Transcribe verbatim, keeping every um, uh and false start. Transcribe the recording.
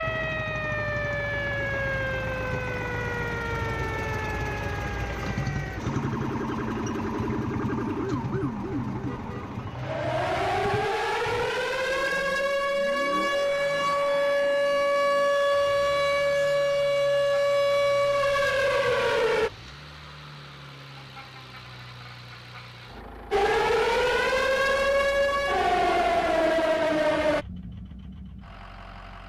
(no speech)